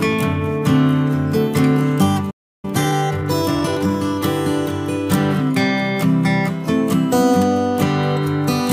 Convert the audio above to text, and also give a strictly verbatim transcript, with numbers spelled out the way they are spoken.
(no speech)